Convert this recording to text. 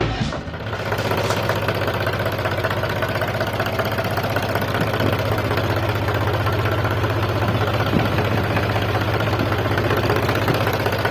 (no speech)